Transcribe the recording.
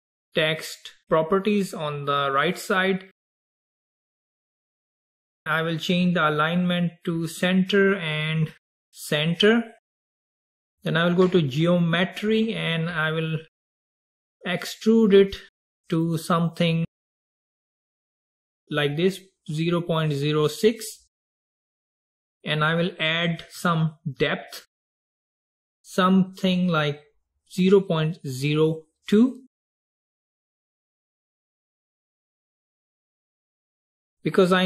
text properties on the right side. I will change the alignment to center and center. Then I will go to geometry and I will extrude it to something like this, 0.06, and I will add some depth, something like 0.02, because I